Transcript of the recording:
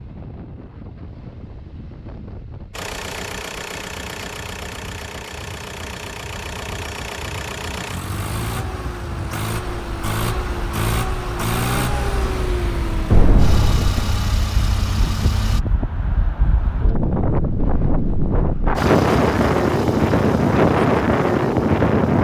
(no speech)